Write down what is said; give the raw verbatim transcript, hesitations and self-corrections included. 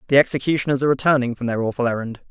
The executioners are returning from their awful errand.